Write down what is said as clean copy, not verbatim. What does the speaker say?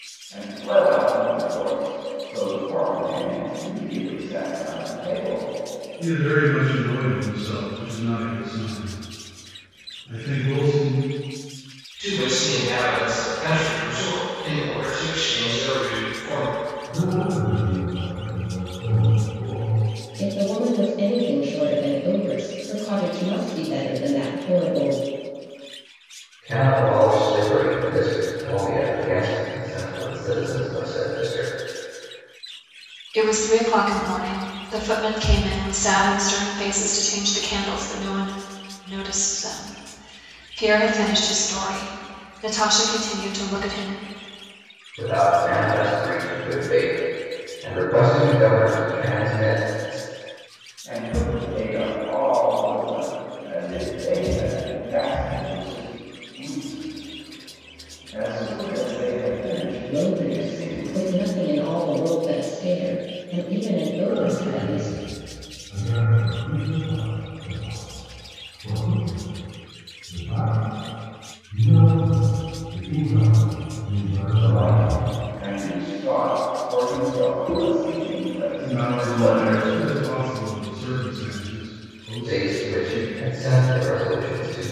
And 12 so the farm he was back on the table. He is very much annoyed with himself, which is not a good sign. I think Wilson to Whiskey and Gallagher's country resort in order to exchange their rude form. If the woman was anything short of an ogress, her cottage must be better than that horrible. Capital slavery district only at the citizens of said district. It was 3 o'clock in the morning. The footman came in with sad and stern faces to change the candles, but no one noticed them. Pierre had finished his story. Natasha continued to look at him. Without manifest breach of good faith, and requesting the government to transmit and to take up all as if they had been back. As soon as they had finished loading with nothing in all the world but scared, and even an ogre's hands. Days which consent the resolution